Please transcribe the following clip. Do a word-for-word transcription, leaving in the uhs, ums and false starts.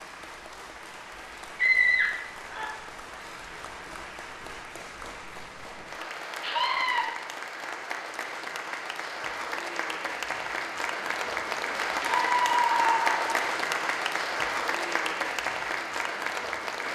(no speech)